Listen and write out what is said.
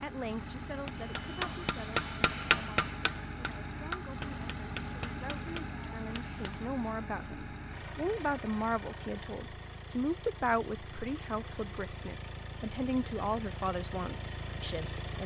At length, she settled that it could not be settled. Determined to think no more about him, only about the marvels he had told. She moved about with pretty household briskness, attending to all her father's wants.